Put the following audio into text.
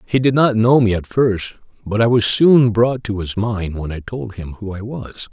He did not know me at first, but I was soon brought to his mind when I told him who I was.